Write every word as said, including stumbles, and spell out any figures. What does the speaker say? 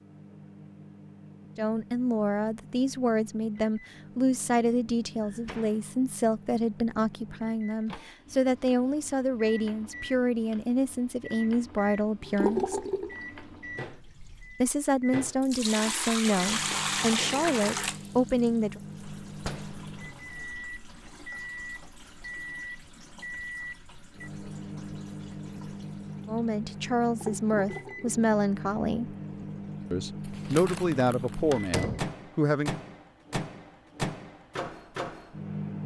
Joan and Laura that these words made them lose sight of the details of lace and silk that had been occupying them, so that they only saw the radiance, purity, and innocence of Amy's bridal appearance. Missus Edmonstone did not say no, and Charlotte, opening the door, moment, Charles's mirth was melancholy. Notably that of a poor man, who having